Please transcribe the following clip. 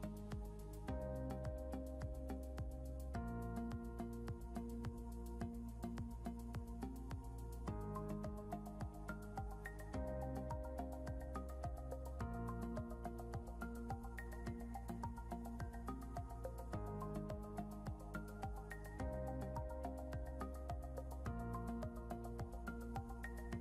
(no speech)